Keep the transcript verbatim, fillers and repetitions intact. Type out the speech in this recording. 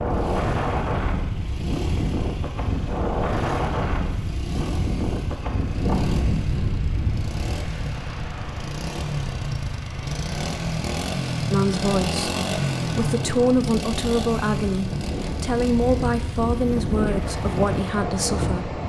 Man's voice, with the tone of unutterable agony, telling more by far than his words of what he had to suffer.